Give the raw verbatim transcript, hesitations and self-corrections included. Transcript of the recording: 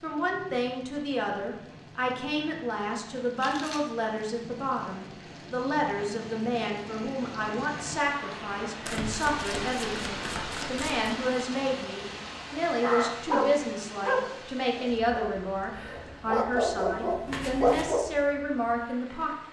From one thing to the other, I came at last to the bundle of letters at the bottom, the letters of the man for whom I once sacrificed and suffered everything, the man who has made me. Milly was too businesslike to make any other remark on her side than the necessary remark in the pocket.